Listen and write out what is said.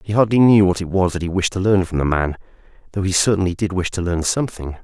He hardly knew what it was that he wished to learn from the man, though he certainly did wish to learn something.